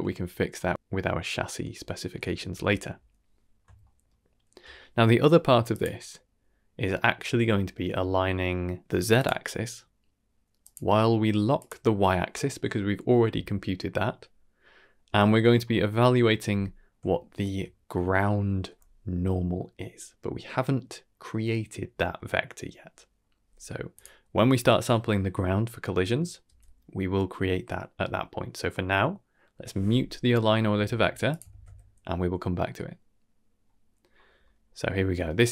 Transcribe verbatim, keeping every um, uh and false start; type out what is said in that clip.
but we can fix that with our chassis specifications later. Now the other part of this is actually going to be aligning the z-axis while we lock the y-axis, because we've already computed that, and we're going to be evaluating what the ground normal is, but we haven't created that vector yet. So when we start sampling the ground for collisions, we will create that at that point. So for now, let's mute the align order to vector, and we will come back to it. So here we go. This